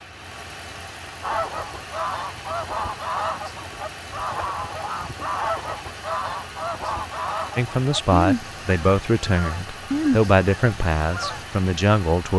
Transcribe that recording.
From the spot, they both returned, though by different paths, from the jungle toward